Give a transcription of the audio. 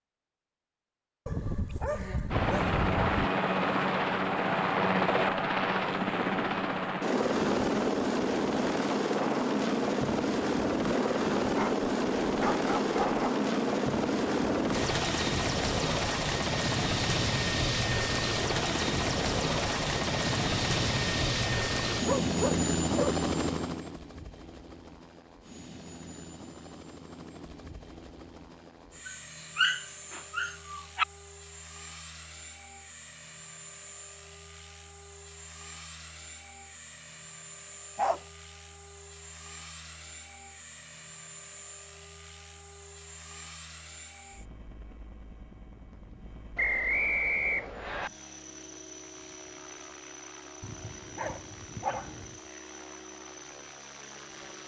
(no speech)